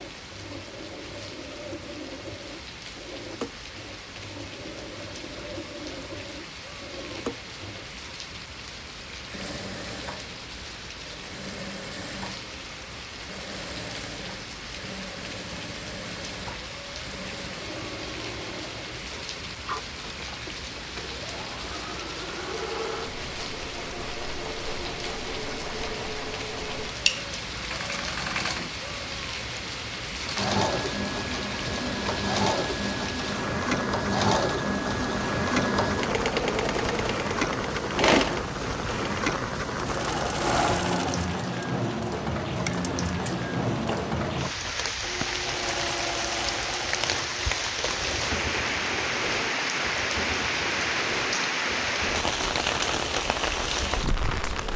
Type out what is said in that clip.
(no speech)